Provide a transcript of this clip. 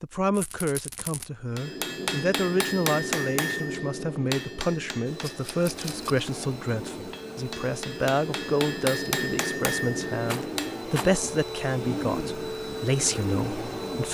the primal curse had come to her, in that original isolation which must have made the punishment of the first transgression so dreadful. As he pressed a bag of gold dust into the expressman's hand, "The best that can be got. Lace, you know.